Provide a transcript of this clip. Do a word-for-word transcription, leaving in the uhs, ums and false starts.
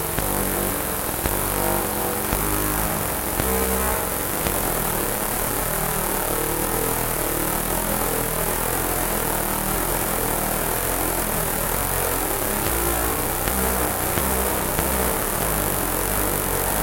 (no speech)